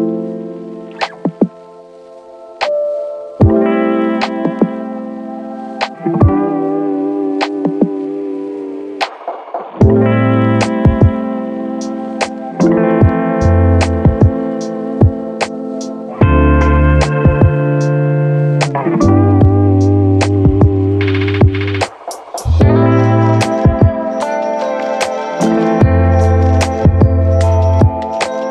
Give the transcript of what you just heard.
(no speech)